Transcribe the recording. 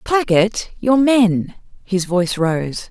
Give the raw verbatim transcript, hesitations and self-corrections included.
Plackett, you're men. His voice rose.